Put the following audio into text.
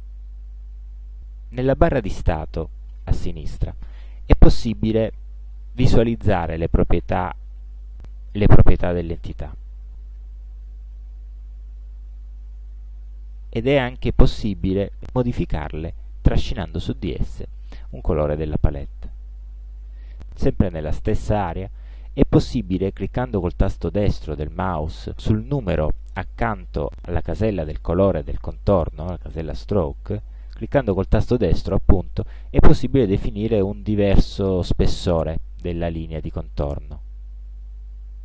Nella barra di stato a sinistra è possibile visualizzare le proprietà dell'entità ed è anche possibile modificarle trascinando su di esse un colore della palette. Sempre nella stessa area è possibile, cliccando col tasto destro del mouse sul numero accanto alla casella del colore del contorno, la casella stroke, cliccando col tasto destro appunto è possibile definire un diverso spessore della linea di contorno.